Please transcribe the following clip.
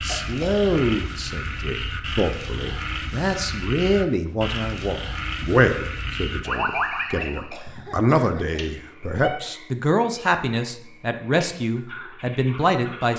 "Slow," said Dick, thoughtfully. "That's really what I want." "Well," said the General, getting up, "another day, perhaps." The girl's happiness at rescue had been blighted by